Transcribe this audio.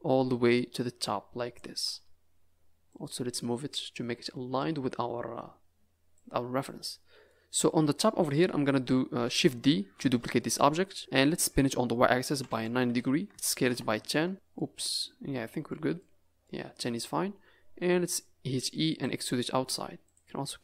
all the way to the top like this. Also, let's move it to make it aligned with our reference. So on the top over here, I'm gonna do Shift D to duplicate this object, and let's spin it on the y-axis by 90 degrees. Scale it by 10. Oops, yeah, I think we're good. Yeah, 10 is fine. And let's hit E and extrude it outside. You can also